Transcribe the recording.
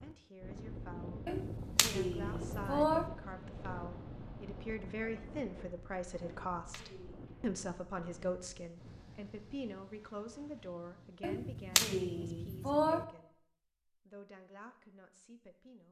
And here is your fowl. Val sighed and carved the fowl. It appeared very thin for the price it had cost. Himself upon his goat skin, and Peppino, reclosing the door, again began eating his peas and bacon. Though Danglars could not see Peppino,